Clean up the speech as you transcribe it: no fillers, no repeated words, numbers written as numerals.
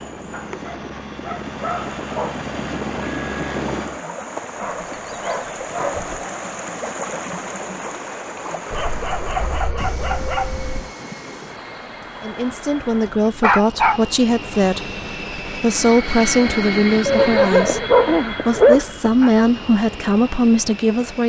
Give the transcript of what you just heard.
An instant when the girl forgot what she had said, her soul pressing to the windows of her eyes. Was this some man who had come upon Mr. Gilverthwaite's